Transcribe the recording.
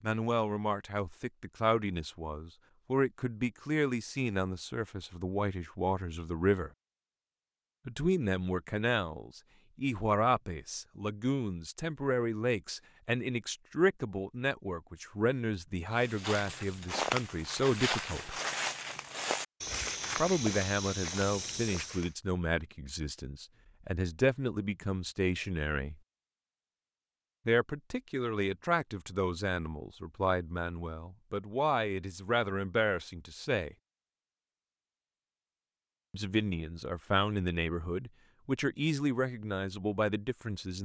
Manuel remarked how thick the cloudiness was, for it could be clearly seen on the surface of the whitish waters of the river. Between them were canals, ihuarapes, lagoons, temporary lakes, an inextricable network which renders the hydrography of this country so difficult. Probably the hamlet has now finished with its nomadic existence, and has definitely become stationary. "They are particularly attractive to those animals," replied Manuel, "but why, it is rather embarrassing to say. Groups of Indians are found in the neighborhood, which are easily recognizable by the differences in